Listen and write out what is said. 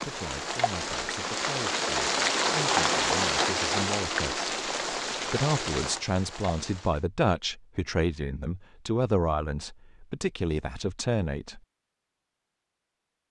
Czepiać, pomagać, but afterwards transplanted by the Dutch, who traded in them, to other islands, particularly that of Ternate.